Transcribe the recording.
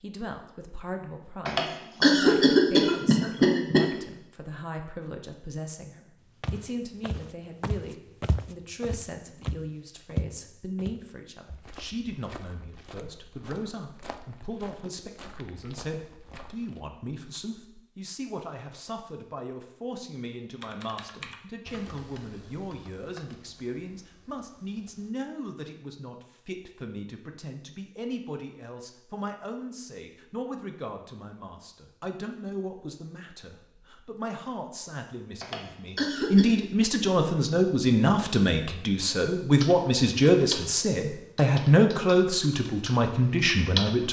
He dwelt with pardonable pride on the fact that Fate had so early marked him for the high privilege of possessing her. It seemed to me that they had really, in the truest sense of the ill-used phrase, been made for each other. She did not know me at first, but rose up and pulled off her spectacles and said, "Do you want me, forsooth?" "You see what I have suffered by your forcing me into my master, and a gentlewoman of your years and experience must needs know that it was not fit for me to pretend to be anybody else for my own sake, nor with regard to my master. I don't know what was the matter, but my heart sadly misgave me. Indeed, Mr. Jonathan's note was enough to make it do so, with what Mrs. Jervis had said. I had no clothes suitable to my condition when I returned.